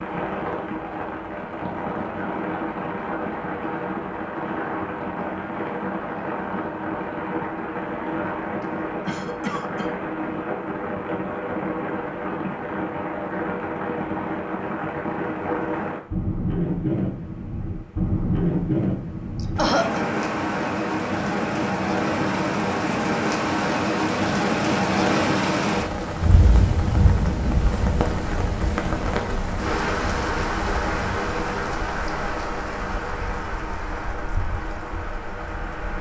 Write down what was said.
(no speech)